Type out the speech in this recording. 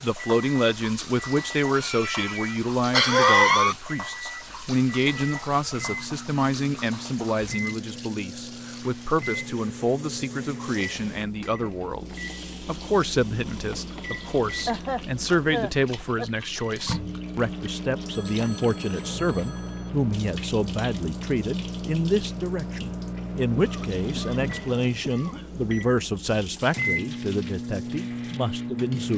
The floating legends with which they were associated were utilized and developed by the priests when engaged in the process of systemizing and symbolizing religious beliefs, with purpose to unfold the secrets of creation and the other world. "Of course," said the hypnotist, "of course," and surveyed the table for his next choice. Direct the steps of the unfortunate servant, whom he had so badly treated, in this direction, in which case an explanation the reverse of satisfactory to the detective must have ensued.